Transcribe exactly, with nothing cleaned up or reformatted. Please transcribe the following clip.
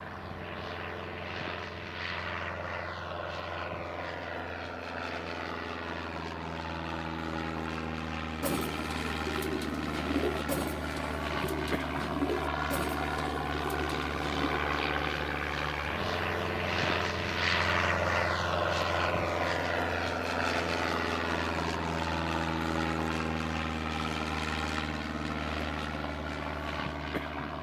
(no speech)